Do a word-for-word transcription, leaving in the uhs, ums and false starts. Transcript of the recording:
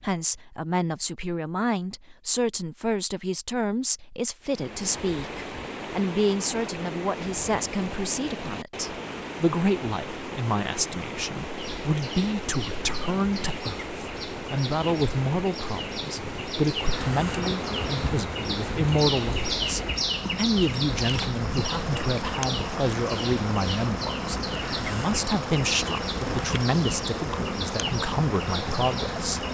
Hence, a man of superior mind, certain first of his terms, is fitted to speak, and being certain of what he says can proceed upon it. The great life, in my estimation, would be to return to earth, and battle with mortal problems, but equipped mentally and physically with immortal weapons. Any of you gentlemen who happen to have had the pleasure of reading my memoirs must have been struck with the tremendous difficulties that encumbered my progress.